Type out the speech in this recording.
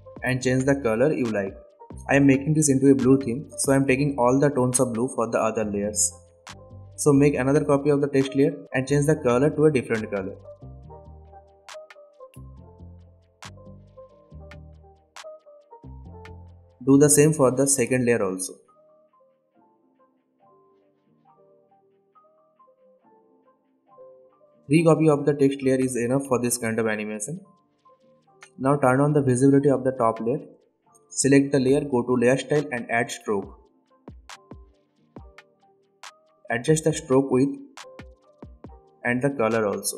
and change the color you like. I am making this into a blue theme, so I am taking all the tones of blue for the other layers. So make another copy of the text layer and change the color to a different color. Do the same for the second layer also. Three copies of the text layer is enough for this kind of animation. Now turn on the visibility of the top layer. Select the layer, go to layer style and add stroke. Adjust the stroke width and the color also.